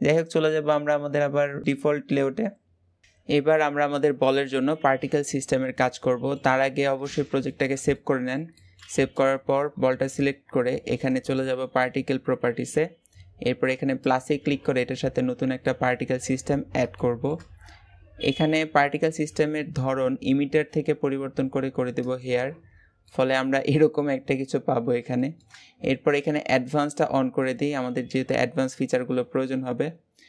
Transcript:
যাই হোক চলে যাব আমরা আমাদের আবার ডিফল্ট লেআউটে। এবার আমরা আমাদের বলের জন্য পার্টিকেল সিস্টেমের কাজ করব। তার আগে অবশ্যই প্রজেক্টটাকে সেভ করে নেন। সেভ করার পর বলটা সিলেক্ট করে এখানে চলে যাব পার্টিকেল প্রপার্টিসে। এরপর এখানে প্লাসে ক্লিক করে এটার সাথে নতুন একটা পার্টিকেল সিস্টেম অ্যাড করব। এখানে পার্টিকেল সিস্টেমের ধরন ইমিটার থেকে পরিবর্তন করে দেব হেয়ার, ফলে আমরা এরকম একটা কিছু পাবো এখানে। এরপর এখানে অ্যাডভান্সটা অন করে দিই, আমাদের যেহেতু অ্যাডভান্স ফিচারগুলো প্রয়োজন হবে।